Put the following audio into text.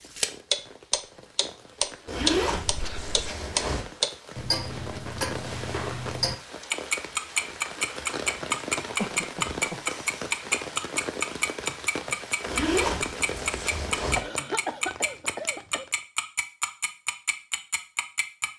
(no speech)